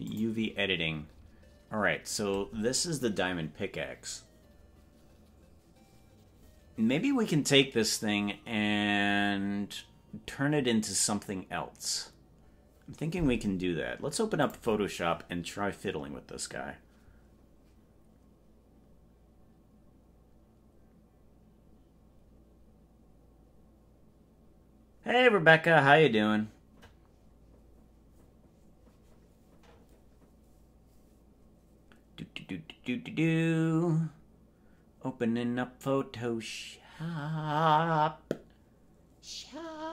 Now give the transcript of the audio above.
UV editing. Alright, so this is the diamond pickaxe. Maybe we can take this thing and turn it into something else. I'm thinking we can do that. Let's open up Photoshop and try fiddling with this guy. Hey Rebecca, how you doing? Opening up Photoshop.